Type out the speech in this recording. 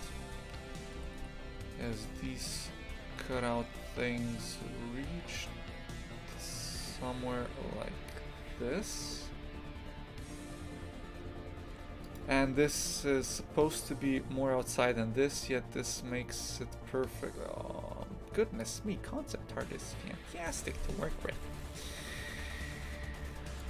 as these cutout things reach somewhere like this. And this is supposed to be more outside than this, yet this makes it perfect. Oh, goodness me, concept art is fantastic to work with.